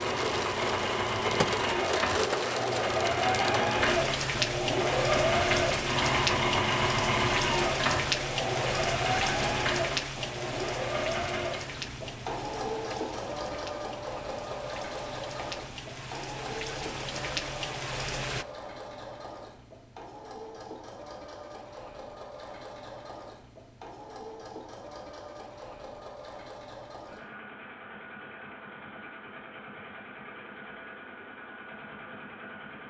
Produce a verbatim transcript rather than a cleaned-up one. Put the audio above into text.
(no speech)